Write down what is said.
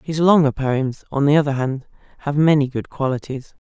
His longer poems, on the other hand, have many good qualities.